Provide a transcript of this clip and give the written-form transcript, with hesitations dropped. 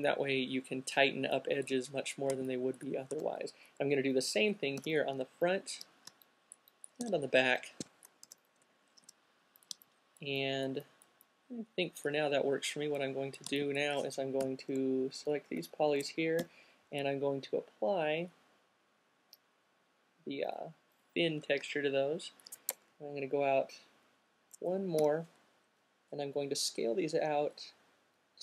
That way you can tighten up edges much more than they would be otherwise. I'm going to do the same thing here on the front and on the back. And I think for now that works for me. What I'm going to do now is I'm going to select these polys here, and I'm going to apply the thin texture to those. I'm going to go out one more, and I'm going to scale these out